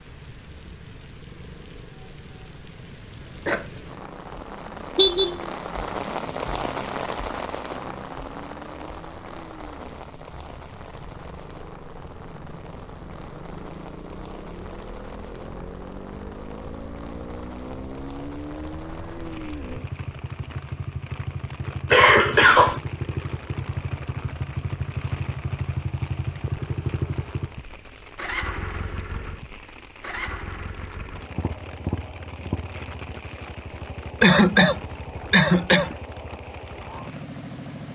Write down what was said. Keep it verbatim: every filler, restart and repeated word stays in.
(no speech)